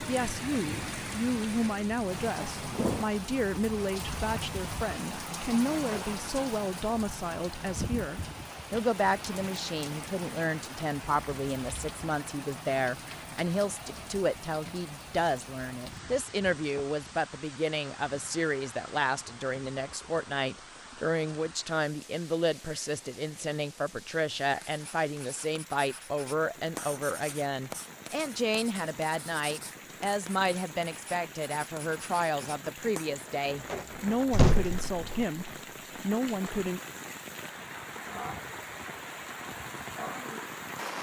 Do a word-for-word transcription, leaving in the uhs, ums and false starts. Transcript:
Yes, you, you whom I now address, my dear middle-aged bachelor friend, can nowhere be so well domiciled as here. He'll go back to the machine. He couldn't learn to tend properly in the six months he was there, and he'll stick to it till he does learn it. This interview was but the beginning of a series that lasted during the next fortnight, during which time the invalid persisted in sending for Patricia and fighting the same fight over and over again. Aunt Jane had a bad night, as might have been expected after her trials of the previous day. No one could insult him. No one could in-